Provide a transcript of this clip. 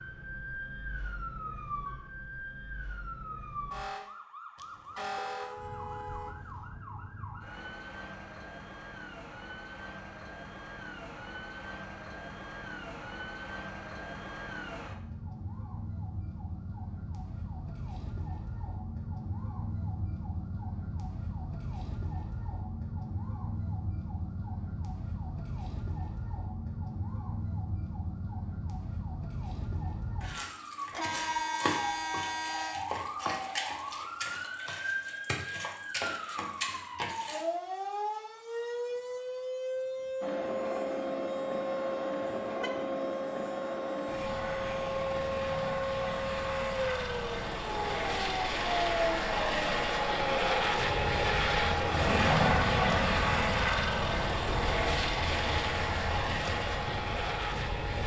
(no speech)